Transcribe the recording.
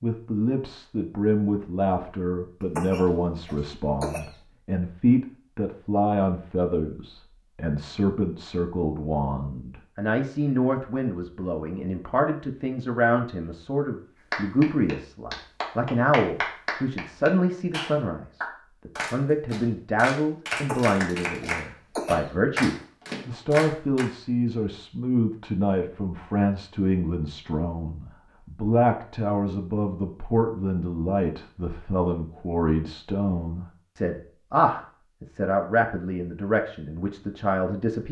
with lips that brim with laughter but never once respond, and feet that fly on feathers, and serpent-circled wand. An icy north wind was blowing and imparted to things around him a sort of lugubrious life, like an owl who should suddenly see the sunrise. The convict had been dazzled and blinded, as it were, by virtue. The star-filled seas are smooth tonight from France to England strown. Black towers above the Portland light the felon quarried stone. Said, "Ah!" and set out rapidly in the direction in which the child had disappeared.